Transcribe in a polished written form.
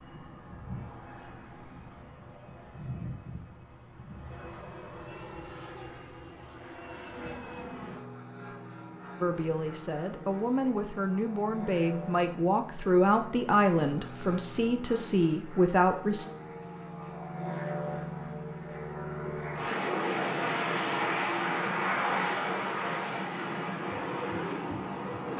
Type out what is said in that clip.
Verbioli said a woman with her newborn babe might walk throughout the island from sea to sea without restriction.